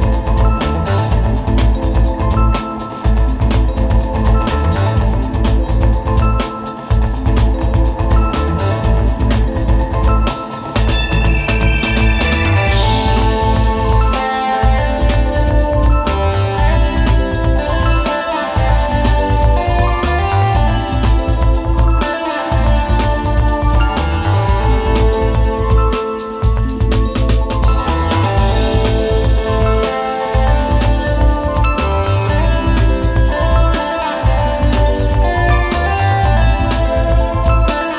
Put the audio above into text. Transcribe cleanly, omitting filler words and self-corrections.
(no speech)